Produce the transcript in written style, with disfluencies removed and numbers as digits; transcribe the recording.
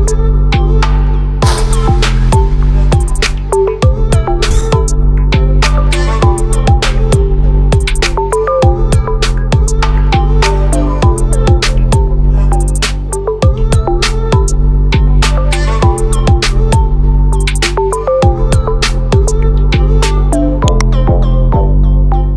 (no speech)